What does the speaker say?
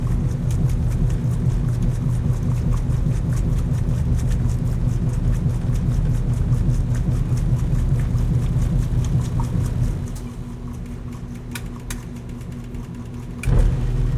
(no speech)